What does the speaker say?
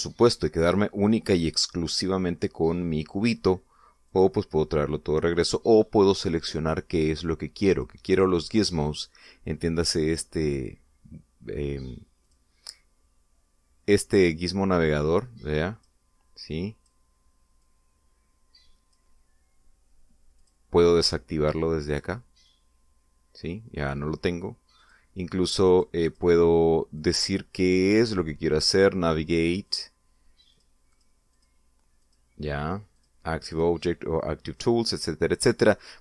supuesto de quedarme única y exclusivamente con mi cubito, o pues puedo traerlo todo de regreso, o puedo seleccionar qué es lo que quiero los gizmos, entiéndase este gizmo navegador, vea, ¿sí? Puedo desactivarlo desde acá, ¿sí? Ya no lo tengo. Incluso puedo decir qué es lo que quiero hacer, navigate, ya, active object o active tools, etcétera, etcétera.